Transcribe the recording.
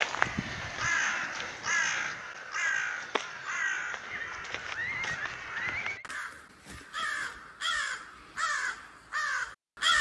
(no speech)